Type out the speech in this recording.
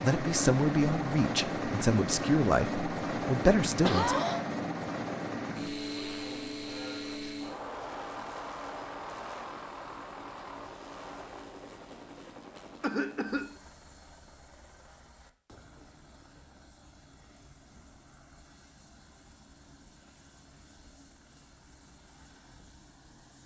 Let it be somewhere beyond reach, in some obscure life, or better still,